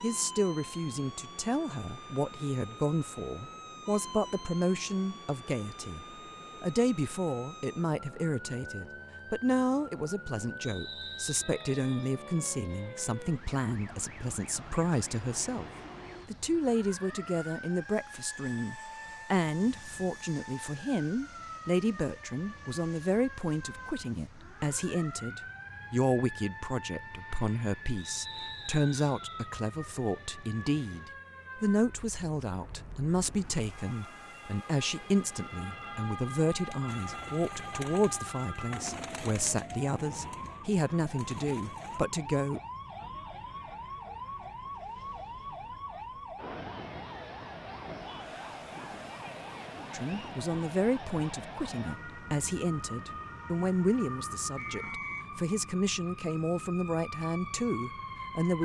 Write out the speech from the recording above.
His still refusing to tell her what he had gone for was but the promotion of gaiety. A day before, it might have irritated, but now it was a pleasant joke, suspected only of concealing something planned as a pleasant surprise to herself. The two ladies were together in the breakfast room, and, fortunately for him, Lady Bertram was on the very point of quitting it as he entered. "Your wicked project upon her peace turns out a clever thought indeed." The note was held out and must be taken, and as she instantly and with averted eyes walked towards the fireplace where sat the others, he had nothing to do but to go. Was on the very point of quitting it as he entered, and when William was the subject, for his commission came all from the right hand too, and there was